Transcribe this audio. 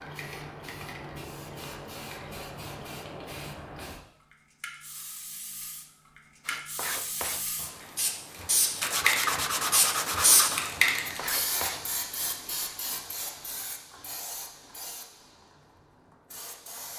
(no speech)